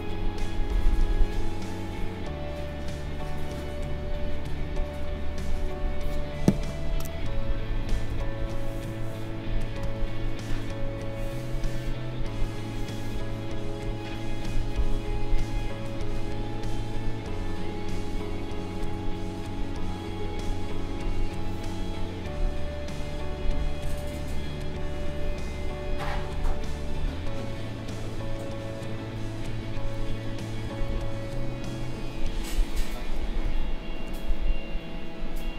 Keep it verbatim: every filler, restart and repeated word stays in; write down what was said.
(no speech)